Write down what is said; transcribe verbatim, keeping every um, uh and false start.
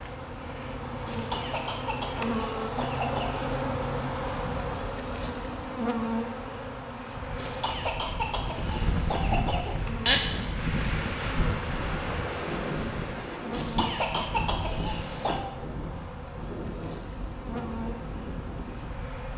(no speech)